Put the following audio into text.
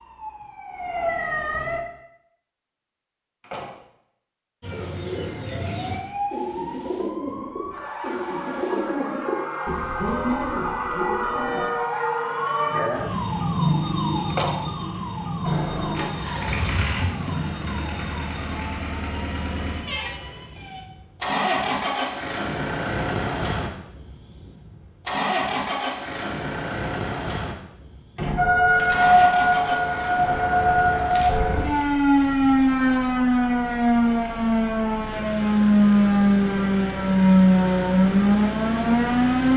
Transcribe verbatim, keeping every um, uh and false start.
(no speech)